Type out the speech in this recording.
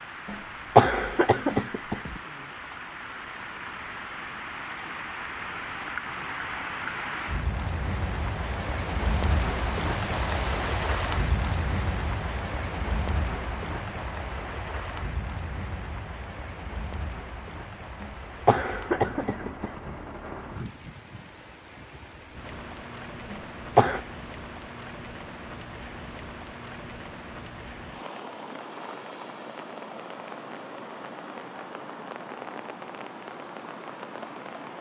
(no speech)